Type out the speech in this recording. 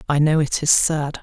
I know it is sad.